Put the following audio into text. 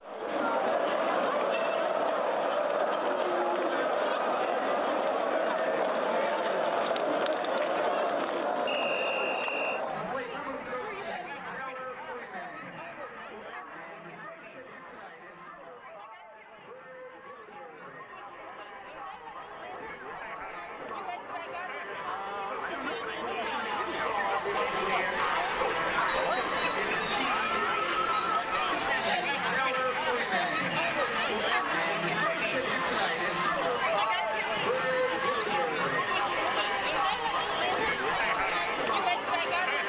(no speech)